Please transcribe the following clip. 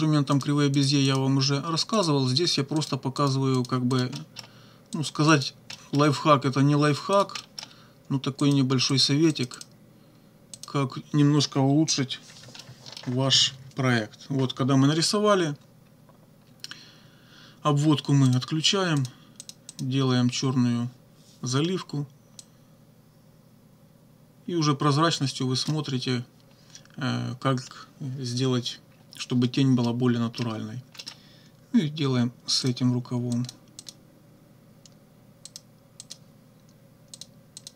Инструментом кривые безе я вам уже рассказывал. Здесь я просто показываю, как бы, ну, сказать лайфхак. Это не лайфхак, но такой небольшой советик, как немножко улучшить ваш проект. Вот, когда мы нарисовали, обводку мы отключаем, делаем черную заливку. И уже прозрачностью вы смотрите, как сделать, чтобы тень была более натуральной. И делаем с этим рукавом.